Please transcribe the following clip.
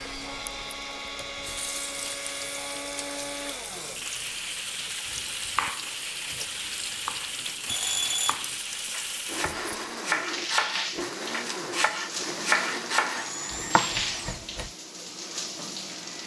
(no speech)